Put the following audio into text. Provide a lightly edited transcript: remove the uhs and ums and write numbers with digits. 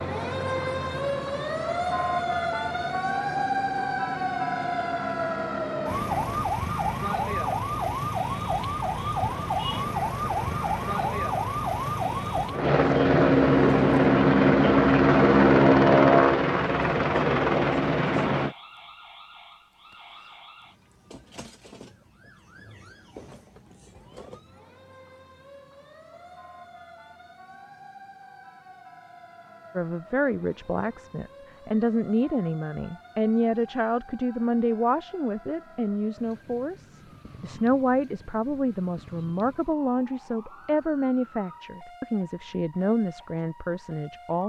Of a very rich blacksmith and doesn't need any money, and yet a child could do the Monday washing with it and use no force. The Snow White is probably the most remarkable laundry soap ever manufactured, looking as if she had known this grand personage all